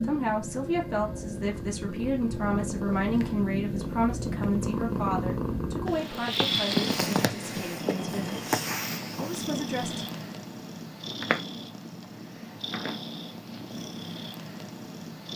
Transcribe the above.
Somehow, Sylvia felt as if this repeated promise of reminding Kinraid of his promise to come and see her father took away part of the pleasure she anticipated in his visit. All this was addressed